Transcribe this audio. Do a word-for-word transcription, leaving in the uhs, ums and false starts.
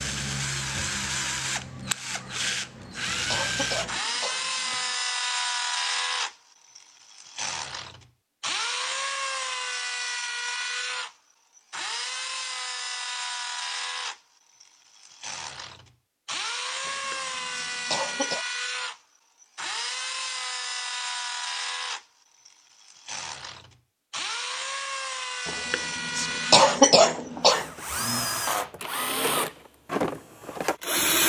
(no speech)